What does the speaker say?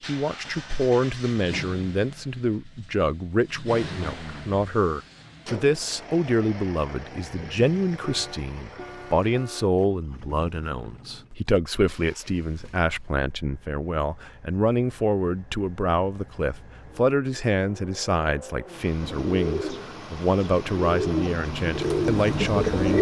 He watched her pour into the measure and thence into the jug rich white milk, not her. For this, O dearly beloved, is the genuine Christine, body and soul and blood and owns. He tugged swiftly at Stephen's ash plant in farewell, and running forward to a brow of the cliff, fluttered his hands at his sides like fins or wings of one about to rise in the air enchanted. The light shot her in